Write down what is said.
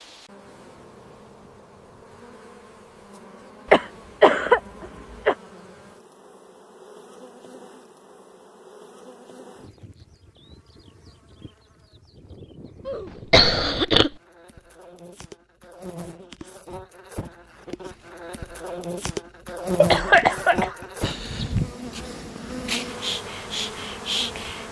(no speech)